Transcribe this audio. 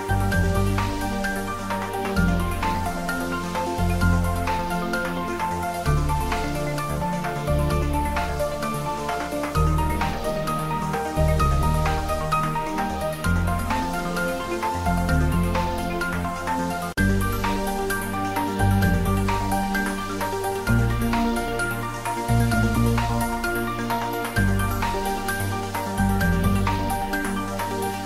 (no speech)